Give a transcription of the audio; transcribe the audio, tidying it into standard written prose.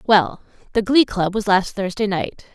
Well, the Glee Club was last Thursday night,